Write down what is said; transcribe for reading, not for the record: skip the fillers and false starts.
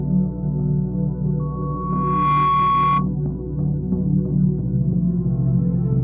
(no speech)